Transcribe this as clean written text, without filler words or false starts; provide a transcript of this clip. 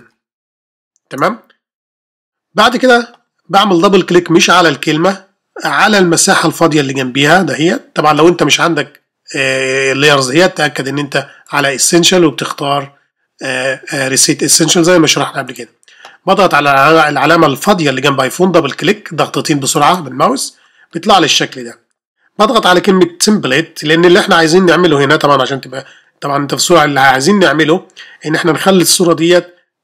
تمام. بعد كده بعمل دبل كليك مش على الكلمة، على المساحة الفاضية اللي جنبيها دهيت. طبعا لو انت مش عندك لايرز هي تأكد ان انت على اسينشال وبتختار ريسيت اسينشال زي ما شرحنا قبل كده. بضغط على العلامة الفاضية اللي جنب ايفون دبل كليك ضغطتين بسرعة بالماوس بيطلع لي الشكل ده. بضغط على كلمة تمبليت لان اللي احنا عايزين نعمله هنا طبعا عشان تبقى طبعا انت في الصورة اللي عايزين نعمله ان احنا نخلي الصورة ديت